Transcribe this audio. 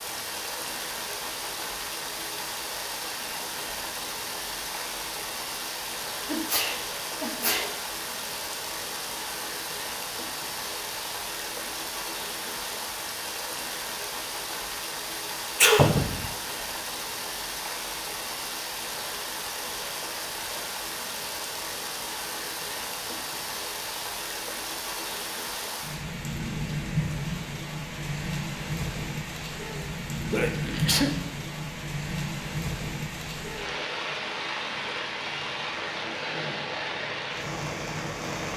(no speech)